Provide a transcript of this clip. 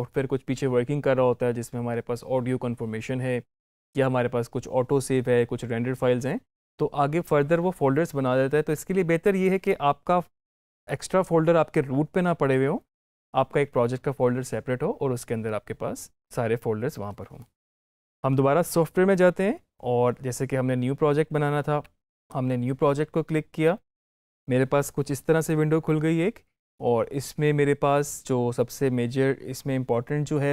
Software कुछ पीछे working कर रहा होता है जिसमें हमारे पास ऑडियो कन्फर्मेशन है या हमारे पास कुछ ऑटो सेव है, कुछ रेंडर फाइल्स हैं, तो आगे फर्दर वो फोल्डर्स बना देता है। तो इसके लिए बेहतर ये है कि आपका एक्स्ट्रा फोल्डर आपके रूट पे ना पड़े हुए हो, आपका एक प्रोजेक्ट का फोल्डर सेपरेट हो और उसके अंदर आपके पास सारे फोल्डर्स वहाँ पर हों। हम दोबारा सॉफ्टवेयर में जाते हैं और जैसे कि हमने न्यू प्रोजेक्ट बनाना था, हमने न्यू प्रोजेक्ट को क्लिक किया, मेरे पास कुछ इस तरह से विंडो खुल गई एक, और इसमें मेरे पास जो सबसे मेजर इसमें इम्पॉर्टेंट जो है